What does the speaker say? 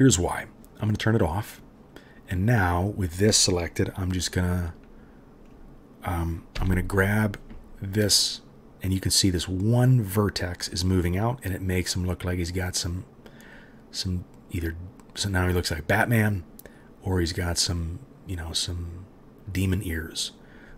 Here's why. I'm going to turn it off. And now with this selected, I'm just going to grab this, and you can see this one vertex is moving out, and it makes him look like he's got some either, so now he looks like Batman, or he's got some, you know, some demon ears.